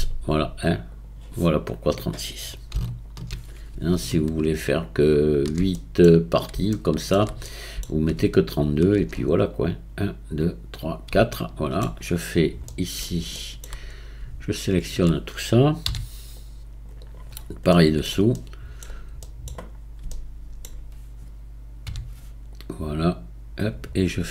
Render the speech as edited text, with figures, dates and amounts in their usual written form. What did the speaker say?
Voilà, hein. Voilà pourquoi 36. Hein, si vous voulez faire que 8 parties comme ça, vous mettez que 32 et puis voilà quoi. 1, 2, 3, 4. Voilà, je fais ici, je sélectionne tout ça. Pareil dessous. Voilà, hop, et je